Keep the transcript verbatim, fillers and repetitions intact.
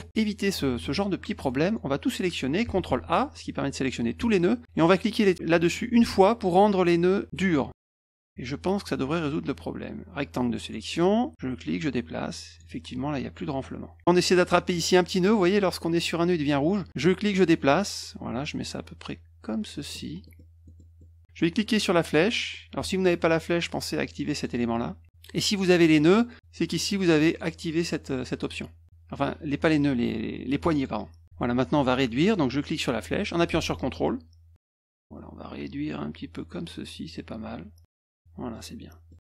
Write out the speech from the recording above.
éviter ce, ce genre de petits problèmes, on va tout sélectionner, contrôle A, ce qui permet de sélectionner tous les nœuds, et on va cliquer là-dessus une fois pour rendre les nœuds durs. Et je pense que ça devrait résoudre le problème. Rectangle de sélection, je clique, je déplace, effectivement là il n'y a plus de renflement. On essaie d'attraper ici un petit nœud, vous voyez, lorsqu'on est sur un nœud il devient rouge, je clique, je déplace, voilà, je mets ça à peu près comme ceci. Je vais cliquer sur la flèche, alors si vous n'avez pas la flèche, pensez à activer cet élément-là. Et si vous avez les nœuds, c'est qu'ici vous avez activé cette, cette option. Enfin, les, pas les nœuds, les, les, les poignées, pardon. Voilà, maintenant on va réduire, donc je clique sur la flèche, en appuyant sur contrôle. Voilà, on va réduire un petit peu comme ceci, c'est pas mal. Voilà, c'est bien.